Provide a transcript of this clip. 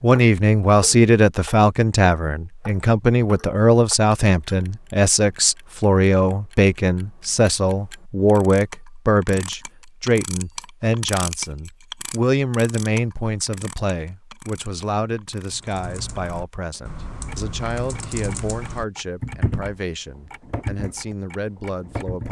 One evening, while seated at the Falcon Tavern, in company with the Earl of Southampton, Essex, Florio, Bacon, Cecil, Warwick, Burbage, Drayton, and Johnson, William read the main points of the play, which was lauded to the skies by all present. As a child, he had borne hardship and privation, and had seen the red blood flow upon